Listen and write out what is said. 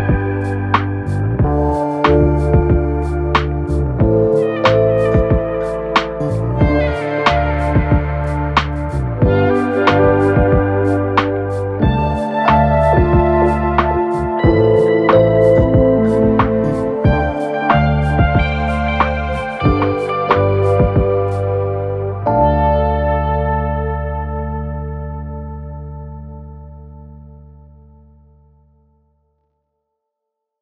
(no speech)